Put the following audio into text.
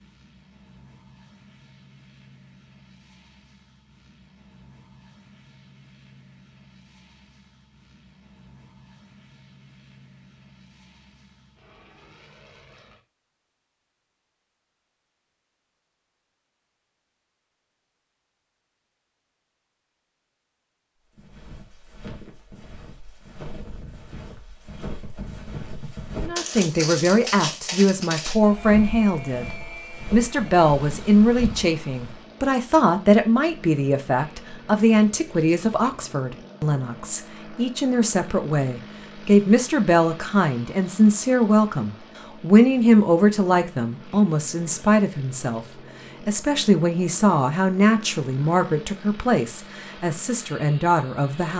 I think they were very apt to do as my poor friend Hale did. Mr. Bell was inwardly chafing, but I thought that it might be the effect of the antiquities of Oxford. Lennox, each in their separate way, gave Mr. Bell a kind and sincere welcome, winning him over to like them almost in spite of himself, especially when he saw how naturally Margaret took her place as sister and daughter of the house.